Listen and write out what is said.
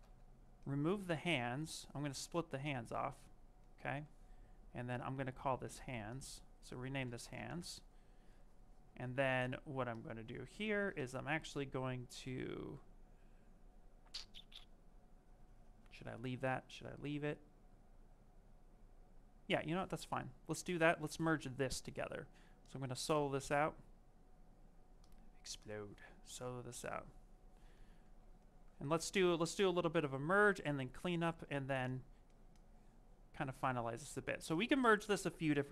remove the hands. I'm going to split the hands off, okay? And then I'm going to call this hands. So rename this hands. And then what I'm going to do here is I'm actually going to, should I leave that? Should I leave it? Yeah, you know what? That's fine. Let's do that. Let's merge this together. So I'm going to solo this out. Explode. Solo this out. And let's do a little bit of a merge and then clean up and then kind of finalize this a bit. So we can merge this a few different